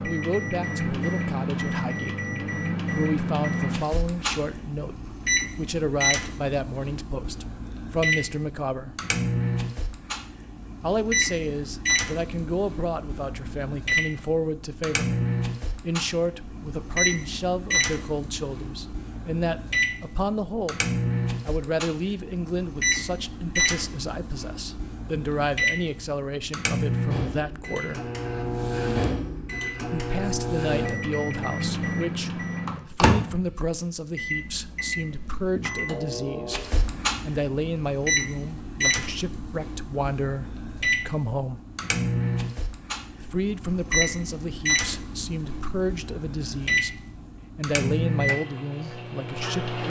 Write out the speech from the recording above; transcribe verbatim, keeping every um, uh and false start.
We rode back to her little cottage at Highgate, where we found the following short note, which had arrived by that morning's post, from Mister Micawber. All I would say is, that I can go abroad without your family coming forward to favour me. In short, with a parting shove of their cold shoulders, and that, upon the whole, I would rather leave England with such impetus as I possess, than derive any acceleration of it from that quarter. We passed the night at the old house, which, freed from the presence of the Heeps, seemed purged of a disease, and I lay in my old room like a shipwrecked wanderer come home. Freed from the presence of the Heeps, seemed purged of a disease, and I lay in my old room like a shipwrecked